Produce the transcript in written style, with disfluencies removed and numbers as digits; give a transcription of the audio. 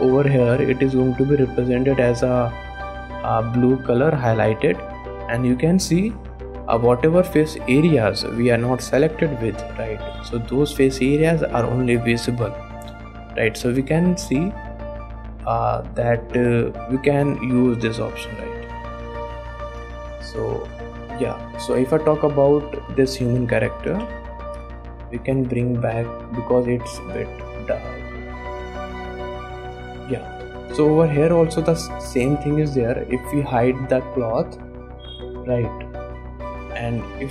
over here it is going to be represented as a blue color highlighted, and you can see whatever face areas we are not selected with, right? So those face areas are only visible, right? So we can see that we can use this option, right? So yeah, so if I talk about this human character, we can bring back because it's a bit dark. Yeah, so over here also the same thing is there. If we hide the cloth, right, and if